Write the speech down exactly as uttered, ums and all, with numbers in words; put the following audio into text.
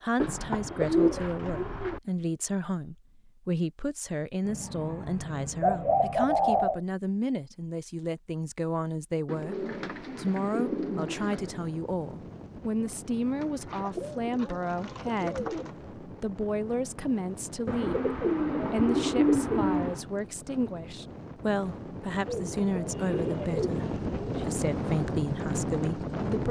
Hans ties Gretel to a rope and leads her home, where he puts her in a stall and ties her up. I can't keep up another minute unless you let things go on as they were. Tomorrow, I'll try to tell you all. When the steamer was off Flamborough Head, the boilers commenced to leak, and the ship's fires were extinguished. Well, perhaps the sooner it's over, the better, she said faintly and huskily. The